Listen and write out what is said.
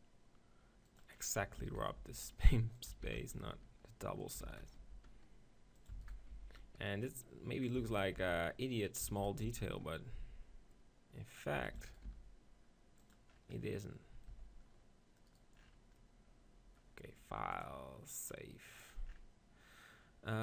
exactly rub this space, not the double size. And it maybe looks like an idiot small detail, but in fact it isn't. Okay, file, save.